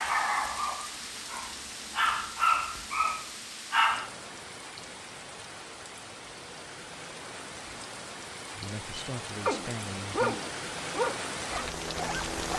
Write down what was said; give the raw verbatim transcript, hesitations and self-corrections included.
And if you start to lose family,